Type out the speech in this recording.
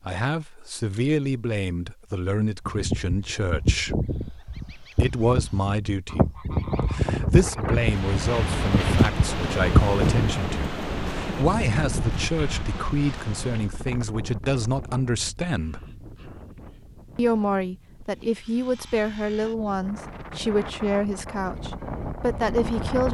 I have severely blamed the learned Christian Church. It was my duty. This blame results from the facts which I call attention to. Why has the Church decreed concerning things which it does not understand? Iyomori, that if he would spare her little ones, she would share his couch, but that if he killed